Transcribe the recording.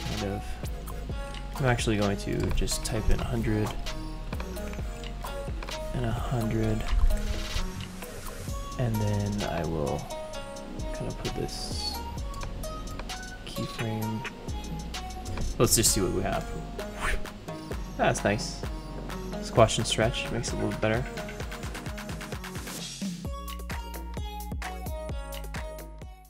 kind of, I'm actually going to just type in 100 and 100, and then I will kind of put this keyframe. Let's just see what we have. That's nice. Squash and stretch makes it a little better.